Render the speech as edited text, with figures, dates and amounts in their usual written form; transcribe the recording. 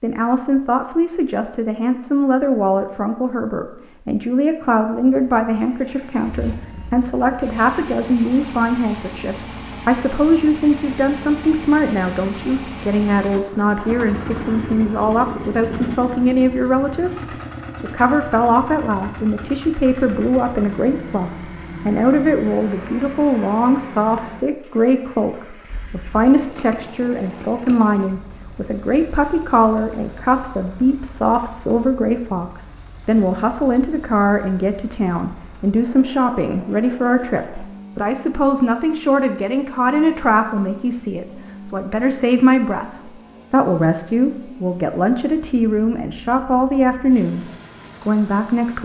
Then Allison thoughtfully suggested a handsome leather wallet for Uncle Herbert, and Julia Cloud lingered by the handkerchief counter and selected half a dozen new fine handkerchiefs. "I suppose you think you've done something smart now, don't you? Getting that old snob here and fixing things all up without consulting any of your relatives?" The cover fell off at last, and the tissue paper blew up in a great fluff, and out of it rolled a beautiful, long, soft, thick gray cloak of finest texture and silken lining, with a great puffy collar and cuffs of deep, soft, silver gray fox. "Then we'll hustle into the car and get to town, and do some shopping, ready for our trip. But I suppose nothing short of getting caught in a trap will make you see it, so I'd better save my breath." "That will rest you. We'll get lunch at a tea room and shop all the afternoon. Going back next